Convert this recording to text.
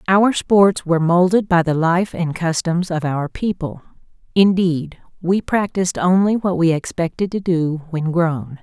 Our sports were molded by the life and customs of our people. Indeed, we practiced only what we expected to do when grown.